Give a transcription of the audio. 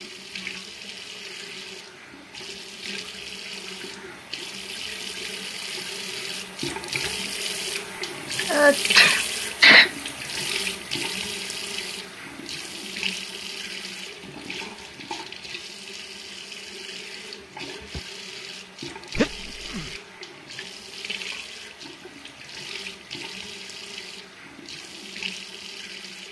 (no speech)